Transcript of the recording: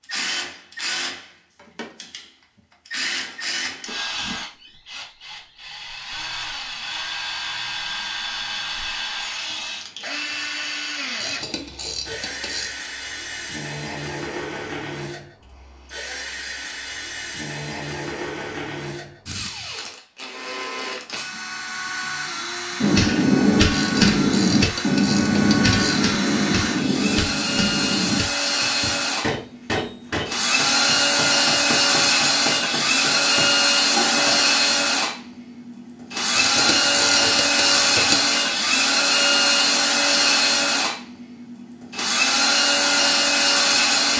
(no speech)